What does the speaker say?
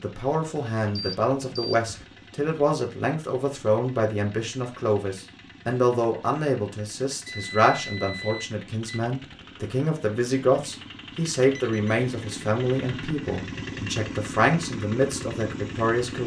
the powerful hand, the balance of the West, till it was at length overthrown by the ambition of Clovis, and although unable to assist his rash and unfortunate kinsman, the king of the Visigoths, he saved the remains of his family and people, and checked the Franks in the midst of their victorious career.